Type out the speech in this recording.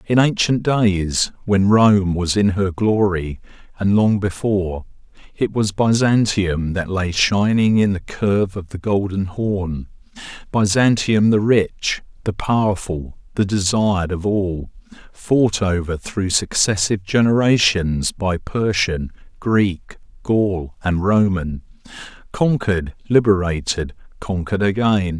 In ancient days, when Rome was in her glory, and long before, it was Byzantium that lay shining in the curve of the Golden Horn. Byzantium the rich, the powerful, the desired of all, fought over through successive generations by Persian, Greek, Gaul and Roman, conquered, liberated, conquered again,